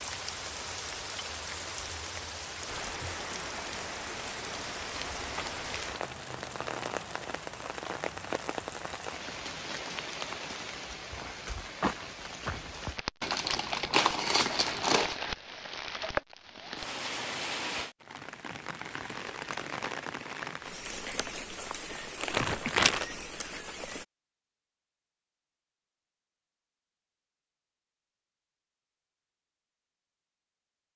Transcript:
(no speech)